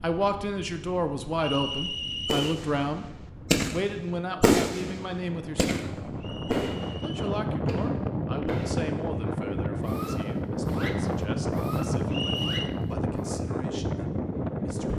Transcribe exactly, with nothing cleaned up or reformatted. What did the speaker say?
I walked in as your door was wide open. I looked around, waited and went out without leaving my name with your secret. Did you lock your door? I wouldn't say more than further if I was you, Mister Lane suggested, specifically. By the consideration that Mister